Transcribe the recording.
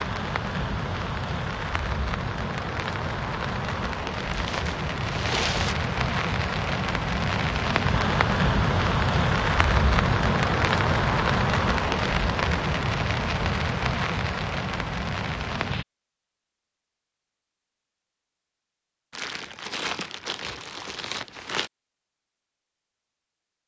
(no speech)